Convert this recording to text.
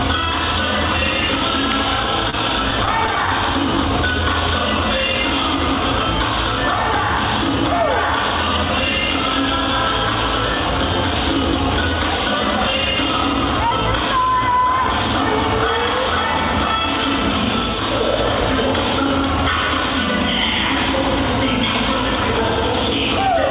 (no speech)